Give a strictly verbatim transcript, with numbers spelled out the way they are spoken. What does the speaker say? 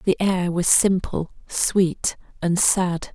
The air was simple, sweet, and sad.